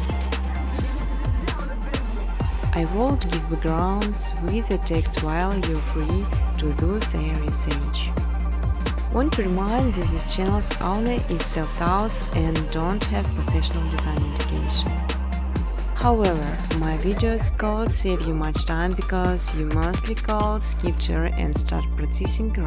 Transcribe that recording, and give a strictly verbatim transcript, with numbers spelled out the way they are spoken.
I won't give backgrounds with the text while you're free to do their research. Want to remind that this channel's owner is self-taught and don't have professional design education. However, my videos can't save you much time because you mostly can't skip through and start practicing